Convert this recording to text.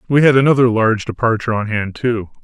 We had another large departure on hand too.